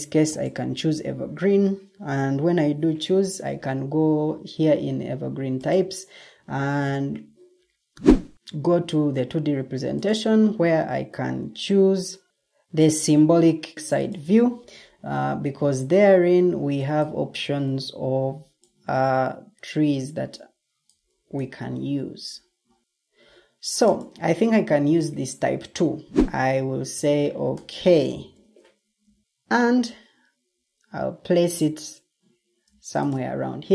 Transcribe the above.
case I can choose evergreen, and when I do choose, I can go here in evergreen types and go to the 2D representation where I can choose the symbolic side view, because therein we have options of trees that we can use. So I think I can use this type 2. I will say okay, and I'll place it somewhere around here.